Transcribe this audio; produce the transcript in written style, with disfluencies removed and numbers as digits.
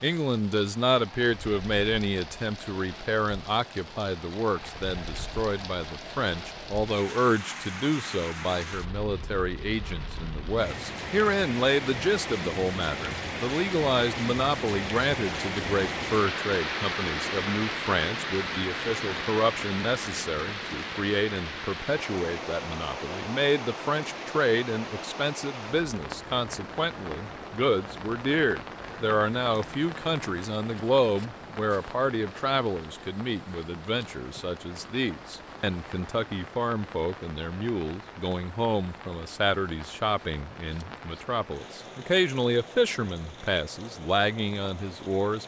England does not appear to have made any attempt to repair and occupy the works then destroyed by the French, although urged to do so by her military agents in the West. Herein lay the gist of the whole matter. The legalized monopoly granted to the great fur trade companies of New France, with the official corruption necessary to create and perpetuate that monopoly, made the French trade an expensive business. Consequently, goods were dear. There are now few countries on the globe where a party of travelers could meet with adventures such as these. And Kentucky farm folk and their mules going home from a Saturday's shopping in the metropolis. Occasionally a fisherman passes, lagging on his oars